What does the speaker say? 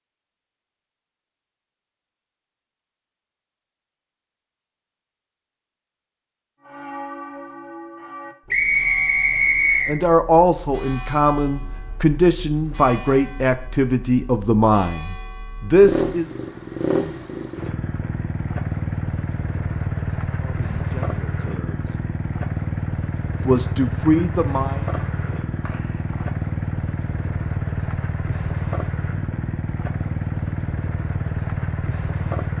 and are also in common, conditioned by great activity of the mind. This is was to free the mind